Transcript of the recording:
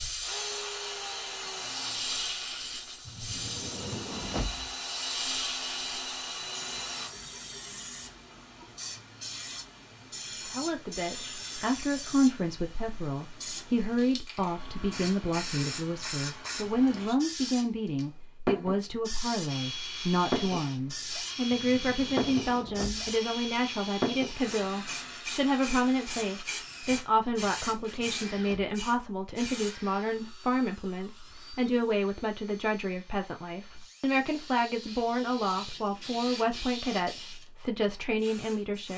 Hell the bitch. After a conference with Pepperell, he hurried off to begin the blockade of Louisburg. But when the drums began beating, it was to a parley, not to arms. In the group representing Belgium, it is only natural that Edith Cavil should have a prominent place. This often brought complications and made it impossible to introduce modern farm implements and do away with much of the drudgery of peasant life. The American flag is borne aloft while 4 West Point cadets suggest training and leadership.